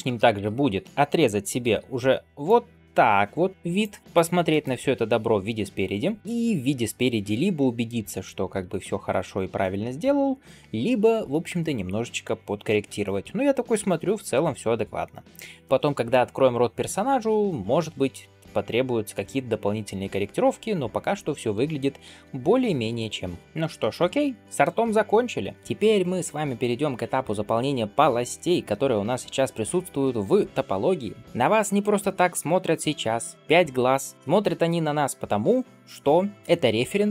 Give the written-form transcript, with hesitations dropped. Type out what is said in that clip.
С ним также будет отрезать себе уже вот так вот вид, посмотреть на все это добро в виде спереди. И в виде спереди либо убедиться, что как бы все хорошо и правильно сделал, либо, в общем-то, немножечко подкорректировать. Но я такой смотрю, в целом все адекватно. Потом, когда откроем рот персонажу, может быть, потребуются какие-то дополнительные корректировки, но пока что все выглядит более-менее чем. Ну что ж, окей, с артом закончили. Теперь мы с вами перейдем к этапу заполнения полостей, которые у нас сейчас присутствуют в топологии. На вас не просто так смотрят сейчас 5 глаз. Смотрят они на нас потому, что это референс